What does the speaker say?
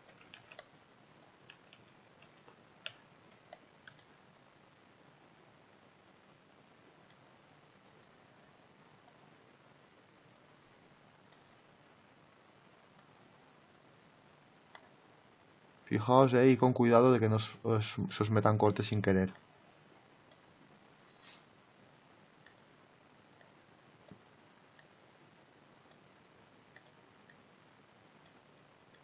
Fijaos y con cuidado de que no se os metan cortes sin querer.